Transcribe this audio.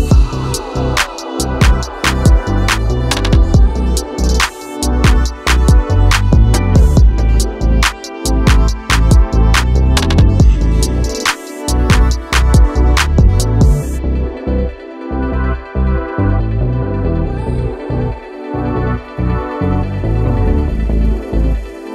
(no speech)